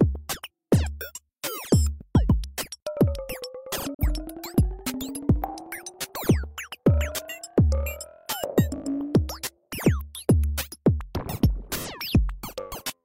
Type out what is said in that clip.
(no speech)